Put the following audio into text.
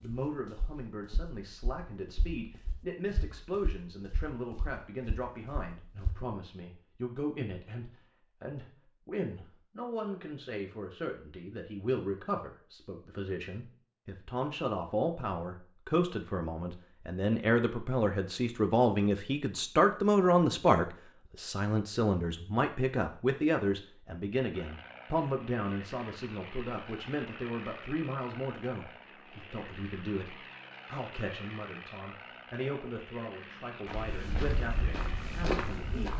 The motor of the Humming Bird suddenly slackened its speed. It missed explosions, and the trim little craft began to drop behind. "Now promise me you'll go in it and win." "No one can say for a certainty that he will recover," spoke the physician. If Tom shut off all power, coasted for a moment, and then, ere the propeller had ceased revolving, if he could start the motor on the spark, the silent cylinders might pick up with the others and begin again. Tom looked down and saw the signal put up, which meant that there were about 3 miles more to go. He felt that he could do it. "I'll catch him," muttered Tom, and he opened the throttle a trifle wider and whipped after it, having him beat.